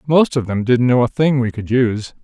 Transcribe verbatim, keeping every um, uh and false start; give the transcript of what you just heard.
Most of them didn't know a thing we could use.